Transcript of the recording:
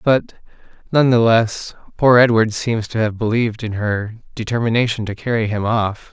But nonetheless, poor Edward seems to have believed in her determination to carry him off,